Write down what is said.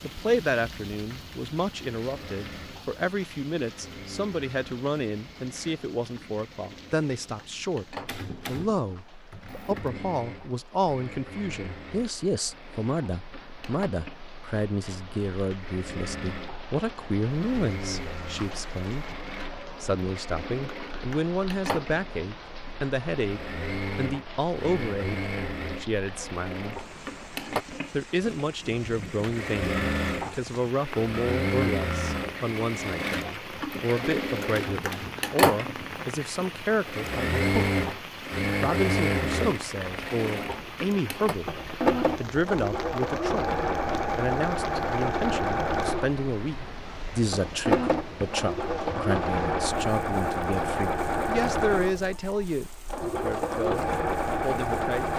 The play that afternoon was much interrupted, for every few minutes somebody had to run in and see if it wasn't 4 o'clock. Then they stopped short. Hello. The upper hall was all in confusion. Yes, for murder, cried Mrs. Gaylord breathlessly. What a queer noise, she exclaimed, suddenly stopping. And when one has the backache, and the headache, and the all-over ache, she added, smiling, there isn't much danger of growing vain because of a ruffle more or less on one's nightgown, or a bit of bright ribbon, or as if some character out of a book, Robinson Crusoe said, or Amy Herbert, had driven up with a truck and announced the intention of spending a week. This is a trick, a truck, cried Mary, struggling to get free. Yes, there is, I tell you, declared the girl, holding her kite.